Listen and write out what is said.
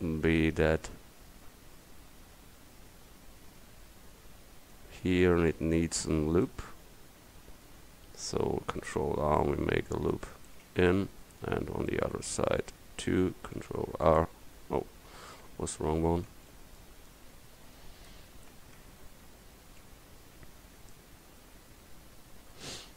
be that here it needs a loop. So Control R, we make a loop in, and on the other side too, Control R. Oh, was the wrong one.